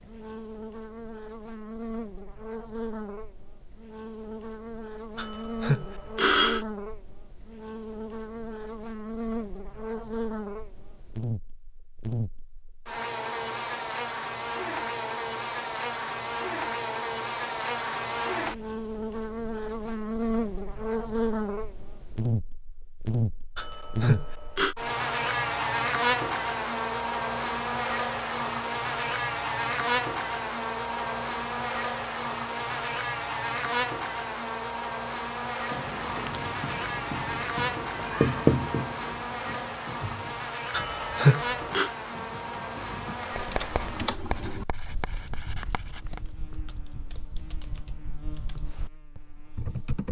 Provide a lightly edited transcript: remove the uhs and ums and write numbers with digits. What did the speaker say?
(no speech)